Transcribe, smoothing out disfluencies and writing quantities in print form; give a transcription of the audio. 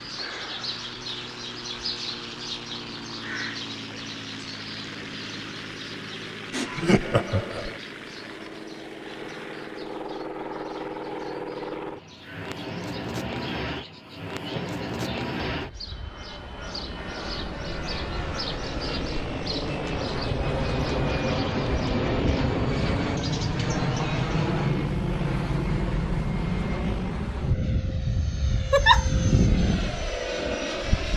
(no speech)